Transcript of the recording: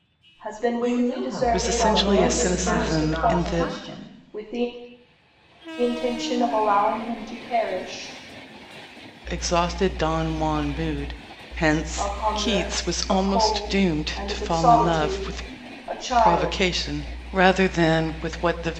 was essentially a cynicism in that with the intention of allowing him to perish. Exhausted Don Juan mood. Hence, Keats was almost doomed to fall in love with provocation rather than with what the